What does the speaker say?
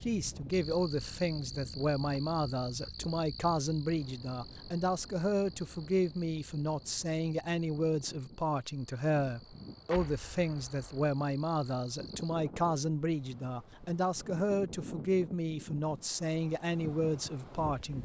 please to give all the things that were my mother's to my cousin Brigida, and ask her to forgive me for not saying any words of parting to her. All the things that were my mother's to my cousin Brigida, and ask her to forgive me for not saying any words of parting